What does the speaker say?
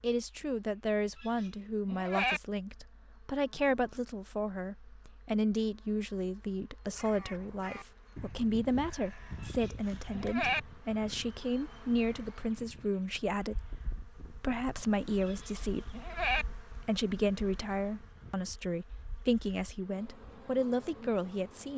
It is true that there is one to whom my lot is linked, but I care but little for her, and indeed usually lead a solitary life." "What can be the matter?" said an attendant, and as she came near to the Prince's room she added, "Perhaps my ear was deceived," and she began to retire on a story, thinking as he went what a lovely girl he had seen.